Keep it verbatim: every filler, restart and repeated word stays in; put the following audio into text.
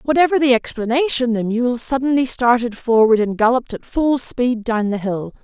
Whatever the explanation, the mule suddenly started forward and galloped at full speed down the hill.